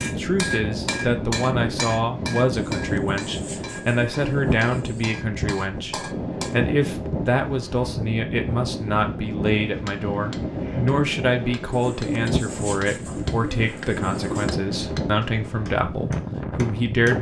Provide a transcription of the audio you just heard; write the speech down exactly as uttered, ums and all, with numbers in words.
The truth is that the one I saw was a country wench, and I set her down to be a country wench. And if that was Dulcinea, it must not be laid at my door, nor should I be called to answer for it, or take the consequences, mounting from Dapple, whom he dared